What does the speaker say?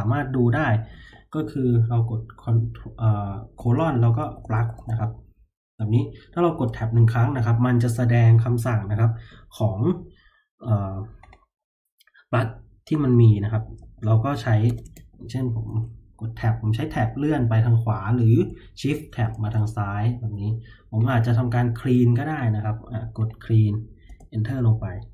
สามารถดูได้ก็คือเรากดโคลอนแล้วก็รักนะครับแบบนี้ถ้าเรากดแท็บ1ครั้งนะครับมันจะแสดงคำสั่งนะครับของรักที่มันมีนะครับเราก็ใช้เช่นผมกดแท็บผมใช้แท็บเลื่อนไปทางขวาหรือ Shift แท็บมาทางซ้ายแบบนี้ผมอาจจะทำการคลีนก็ได้นะครับกดคลีน Enter ลงไป